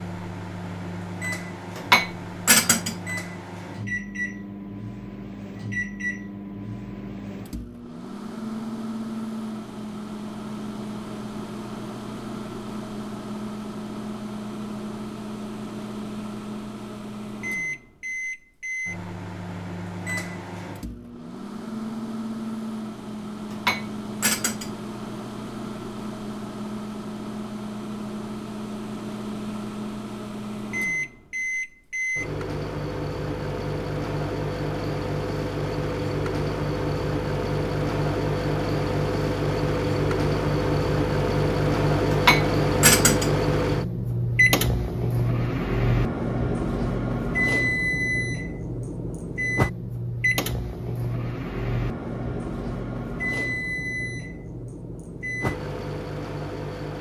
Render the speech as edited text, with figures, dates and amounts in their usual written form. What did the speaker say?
(no speech)